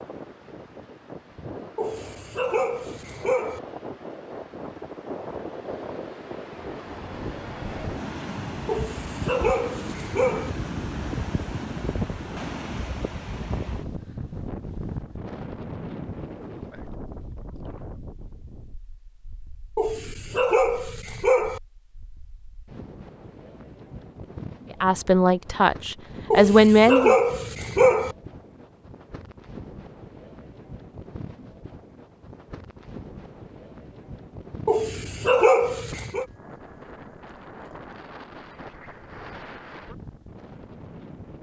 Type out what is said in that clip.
Aspen-like touch, as when men